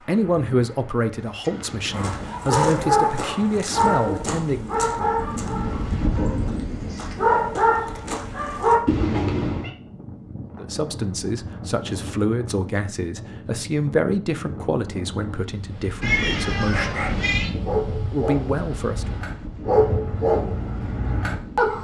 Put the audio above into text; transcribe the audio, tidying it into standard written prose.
Anyone who has operated a Holtz machine has noticed a peculiar smell tending... that substances, such as fluids or gases, assume very different qualities when put into different rates of motion. It will be well for us to...